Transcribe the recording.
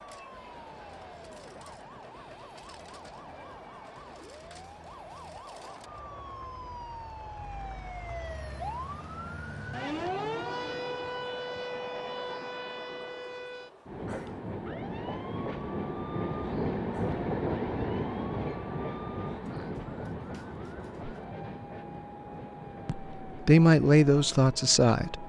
They might lay those thoughts aside